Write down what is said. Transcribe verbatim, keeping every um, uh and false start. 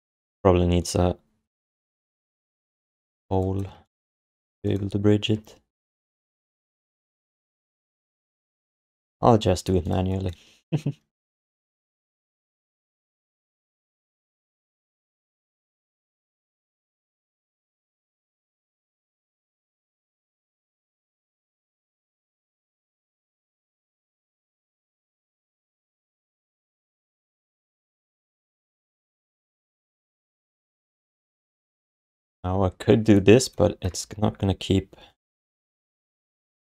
Probably needs a hole to be able to bridge it. I'll just do it manually. Now I could do this, but it's not gonna keep